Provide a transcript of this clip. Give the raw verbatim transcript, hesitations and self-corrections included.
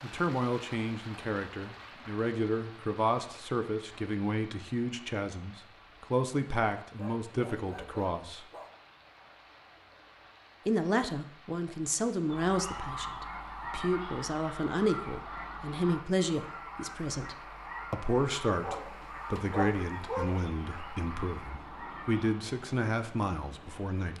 The turmoil changed in character, irregular, crevassed surface giving way to huge chasms, closely packed and most difficult to cross. In the latter, one can seldom rouse the patient. Pupils are often unequal, and hemiplegia is present. A poor start, but the gradient and wind improve. We did six and a half miles before night.